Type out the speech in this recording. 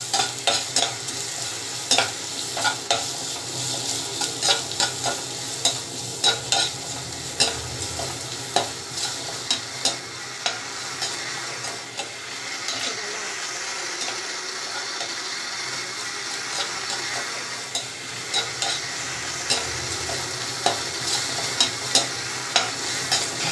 (no speech)